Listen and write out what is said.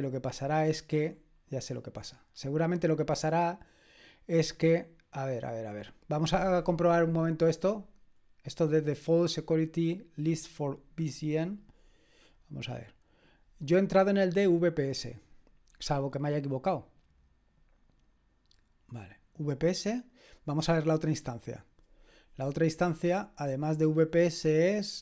Lo que pasará es que... Ya sé lo que pasa. Seguramente lo que pasará es que... A ver. Vamos a comprobar un momento esto. Esto de Default Security List for VCN. Vamos a ver. Yo he entrado en el de VPS. Salvo que me haya equivocado. Vale. VPS. Vamos a ver la otra instancia. La otra instancia, además de VPS, es